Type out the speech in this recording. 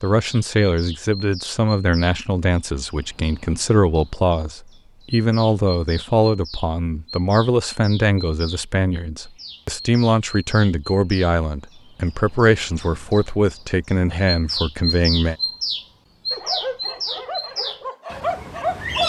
The Russian sailors exhibited some of their national dances, which gained considerable applause, even although they followed upon the marvelous fandangos of the Spaniards. The steam launch returned to Gourbi Island, and preparations were forthwith taken in hand for conveying men.